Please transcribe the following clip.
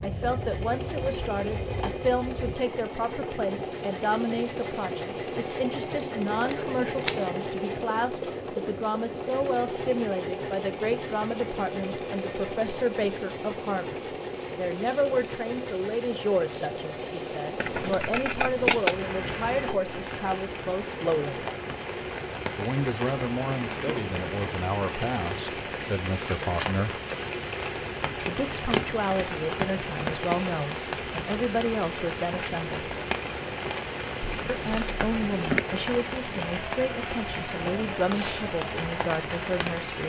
I felt that once it was started, the films would take their proper place and dominate the project. Disinterested, non-commercial films to be classed with the drama so well stimulated by the great drama department under Professor Baker of Harvard. "There never were trains so late as yours, Duchess," he said, "nor any part of the world in which hired horses travel so slowly." "The wind is rather more unsteady than it was an hour past," said Mr. Faulkner. The Duke's punctuality at dinner-time was well known, and everybody else was then assembled. Her aunt's own woman, as she was listening with great attention to Lady Drummond's troubles in regard to her nursery